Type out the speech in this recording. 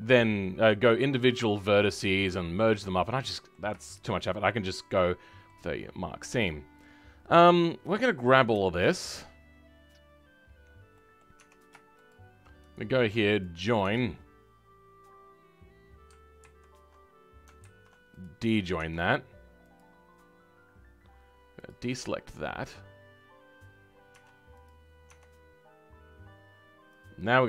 then go individual vertices and merge them up, and that's too much effort. I can just go the mark seam. We're going to grab all of this. We go here, join. De-join that. Deselect that. Now we're